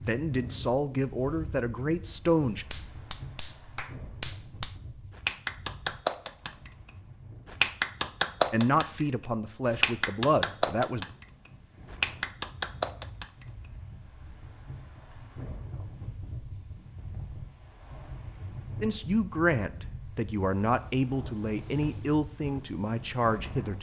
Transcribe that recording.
Then did Saul give order that a great stone and not feed upon the flesh with the blood, for that was since you grant that you are not able to lay any ill thing to my charge hitherto,